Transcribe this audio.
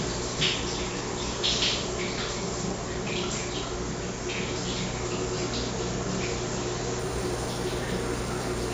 (no speech)